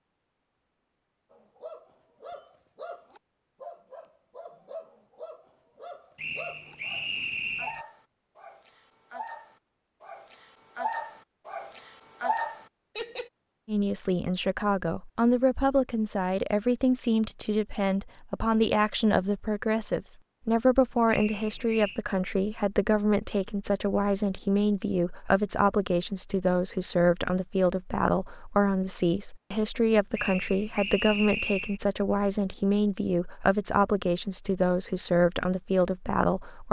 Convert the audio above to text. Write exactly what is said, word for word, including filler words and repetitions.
In Chicago. On the Republican side, everything seemed to depend upon the action of the progressives. Never before in the history of the country had the government taken such a wise and humane view of its obligations to those who served on the field of battle or on the seas. The history of the country had the government taken such a wise and humane view of its obligations to those who served on the field of battle or